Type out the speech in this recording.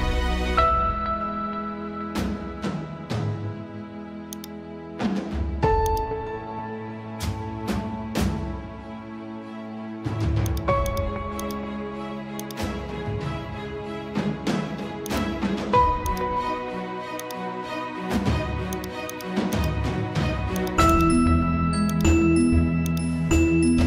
(no speech)